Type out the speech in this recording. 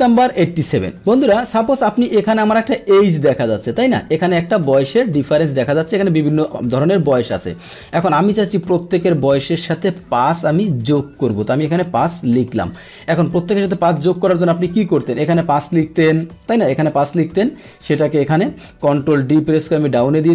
Number 87 বন্ধুরা suppose আপনি এখানে আমার একটা এজ দেখা যাচ্ছে তাই না, এখানে একটা বয়সের ডিফারেন্স দেখা যাচ্ছে, এখানে বিভিন্ন ধরনের বয়স আছে। এখন আমি চাচ্ছি প্রত্যেকের বয়সের সাথে 5 আমি যোগ করব, তো আমি এখানে 5 লিখলাম। এখন প্রত্যেকের সাথে 5 যোগ করার জন্য আপনি কি করতেন, এখানে 5 লিখতেন তাই না, এখানে 5 লিখতেন, সেটাকে এখানে কন্ট্রোল ডি প্রেস করে আমি ডাউনে দিয়ে